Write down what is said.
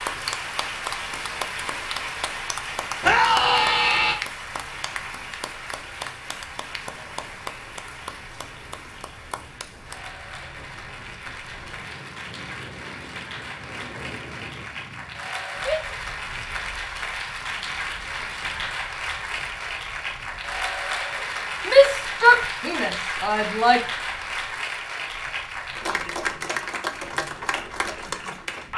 I'd like